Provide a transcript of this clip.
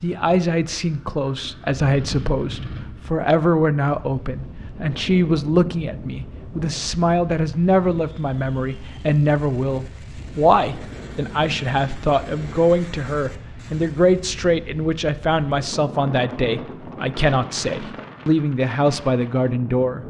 The eyes I had seen closed, as I had supposed, forever were now open, and she was looking at me with a smile that has never left my memory and never will. Why, then I should have thought of going to her in the great strait in which I found myself on that day, I cannot say. Leaving the house by the garden door,